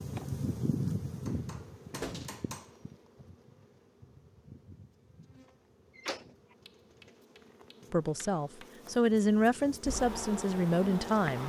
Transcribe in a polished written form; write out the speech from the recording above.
Self, so it is in reference to substances remote in time,